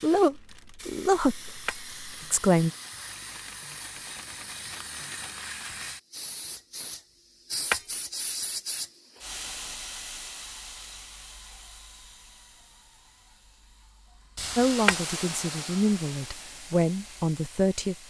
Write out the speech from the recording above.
Look! Look! Exclaimed. No longer to be considered an invalid when, on the 30th